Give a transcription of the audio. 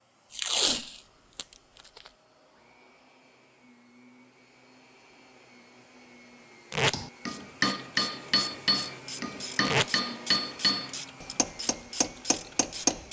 (no speech)